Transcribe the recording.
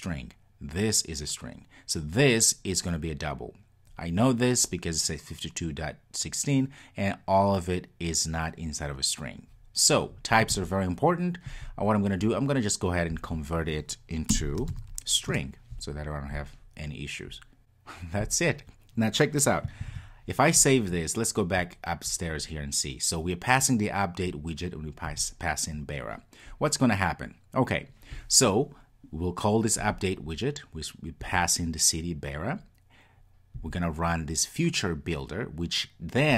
string. This is a string. So this is going to be a double. I know this because it says 52.16 and all of it is not inside of a string. So types are very important. What I'm going to do, I'm going to just go ahead and convert it into string so that I don't have any issues. That's it. Now check this out. If I save this, let's go back upstairs here and see. So we're passing the update widget and we pass in Bera. What's going to happen? Okay, so we'll call this update widget, which we pass in the city Bera. We're going to run this future builder, which then